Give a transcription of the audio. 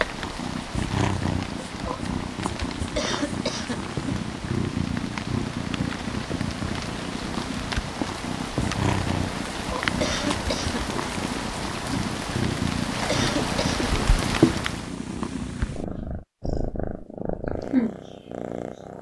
(no speech)